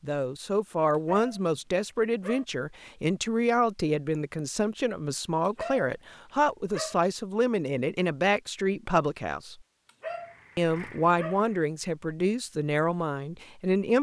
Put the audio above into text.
Though, so far, one's most desperate adventure into reality had been the consumption of a small claret, hot with a slice of lemon in it, in a backstreet public house. Wide wanderings had produced the narrow mind, and an